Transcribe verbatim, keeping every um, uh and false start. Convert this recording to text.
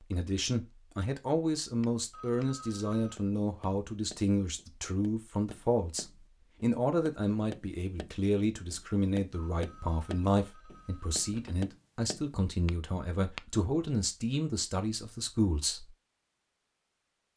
In addition, I had always a most earnest desire to know how to distinguish the true from the false, in order that I might be able clearly to discriminate the right path in life and proceed in it. I still continued, however, to hold in esteem the studies of the schools.